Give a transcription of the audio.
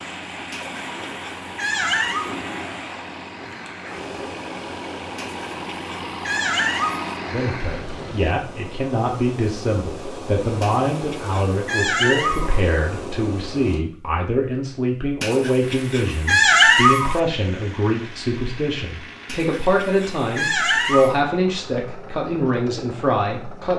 Yet it cannot be dissembled that the mind of Alaric was ill prepared to receive, either in sleeping or waking visions, the impression of Greek superstition. Take a part at a time, roll half an inch thick, cut in rings and fry, cut